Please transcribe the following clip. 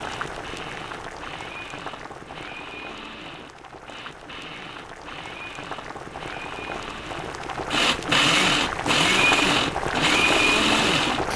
(no speech)